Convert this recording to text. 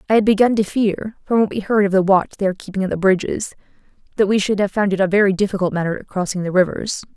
I had begun to fear, from what we heard of the watch they are keeping at the bridges, that we should have found it a very difficult matter crossing the rivers.